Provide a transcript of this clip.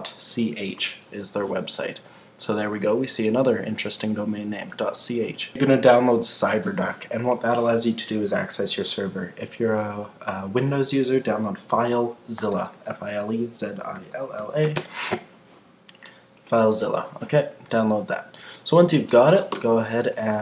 .ch is their website. So there we go, we see another interesting domain name, .ch. You're going to download CyberDuck, and what that allows you to do is access your server. If you're a Windows user, download FileZilla, F-I-L-E-Z-I-L-L-A, FileZilla. Okay, download that. So once you've got it, go ahead and